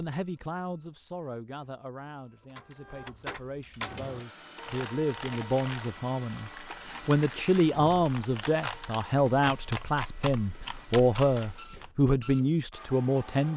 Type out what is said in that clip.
When the heavy clouds of sorrow gather around the anticipated separation of those who have lived in the bonds of harmony, when the chilly arms of death are held out to clasp him or her who had been used to a more tender